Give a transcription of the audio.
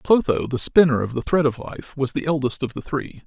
Clotho, the spinner of the thread of life, was the eldest of the three.